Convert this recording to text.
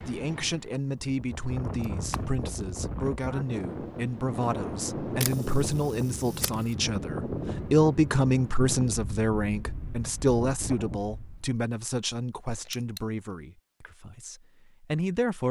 The ancient enmity between these princes broke out anew in bravados and in personal insults on each other, ill-becoming persons of their rank and still less suitable to men of such unquestioned bravery. And he therefore